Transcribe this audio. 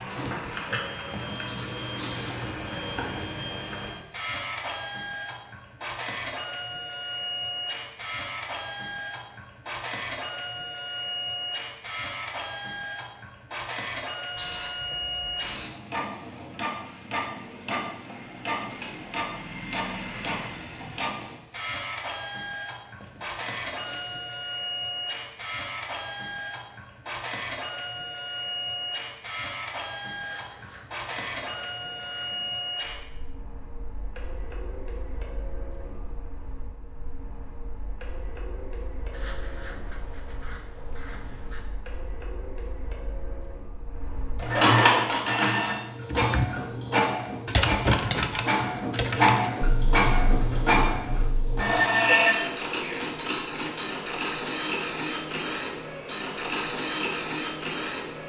(no speech)